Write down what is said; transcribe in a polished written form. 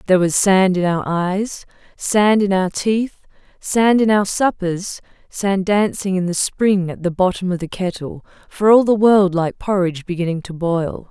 There was sand in our eyes, sand in our teeth, sand in our suppers, sand dancing in the spring at the bottom of the kettle, for all the world like porridge beginning to boil.